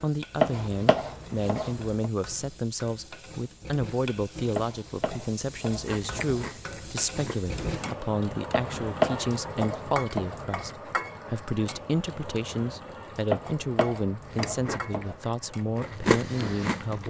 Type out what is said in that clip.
On the other hand, men and women who have set themselves with unavoidable theological preconceptions, it is true, to speculate upon the actual teachings and quality of Christ, have produced interpretations that have interwoven insensibly with thoughts more apparently mean of